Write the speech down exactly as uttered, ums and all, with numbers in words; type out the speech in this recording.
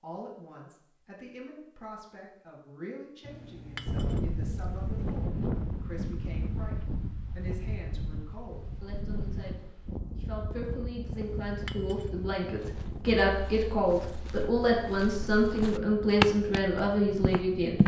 all at once at the imminent prospect of really changing himself in the sum of the full, Chris became frightened, and his hands grew cold. Left on the table. He felt perfectly disinclined to pull off the blanket, get up, get cold, but all at once something unpleasant ran over his leg again.